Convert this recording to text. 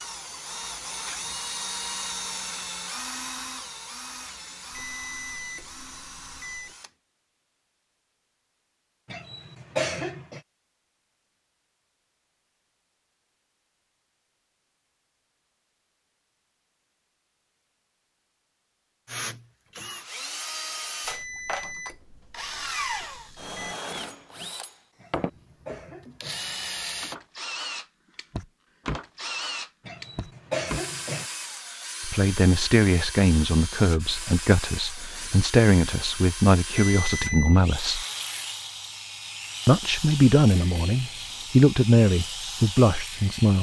Played their mysterious games on the curbs and gutters, and staring at us with neither curiosity nor malice. Much may be done in a morning. He looked at Mary, who blushed and smiled.